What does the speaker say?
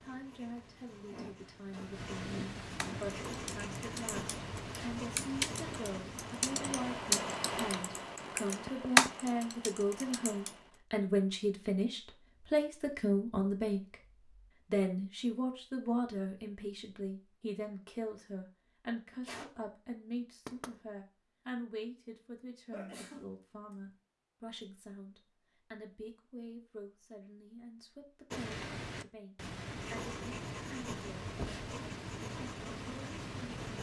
Andrea, tell a little the time of opinion, but it passed at last, and there seemed the girl, with a white hand, combed her blonde hair with a golden comb, and when she had finished, placed the comb on the bank. Then she watched the water impatiently. He then killed her, and cut her up and made soup of her, and waited for the return of the old farmer. Rushing sound, and a big wave rose suddenly and swept the comb off the bank, and it hit Andrea.